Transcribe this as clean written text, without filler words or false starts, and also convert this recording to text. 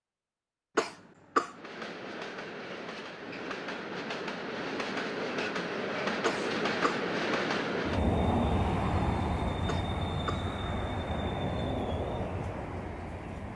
(no speech)